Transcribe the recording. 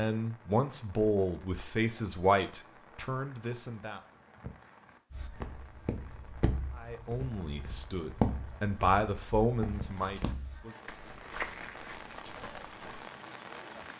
And once bold, with faces white, turned this and that. I only stood, and by the foeman's might